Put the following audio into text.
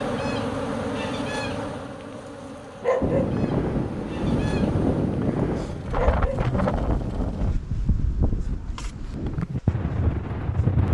(no speech)